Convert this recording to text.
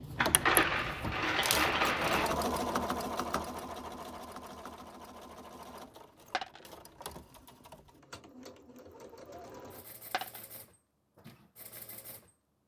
(no speech)